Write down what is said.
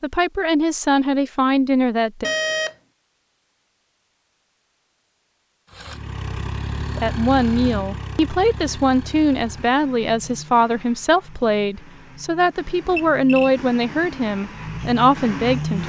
The piper and his son had a fine dinner that day. At one meal, he played this one tune as badly as his father himself played, so that the people were annoyed when they heard him, and often begged him to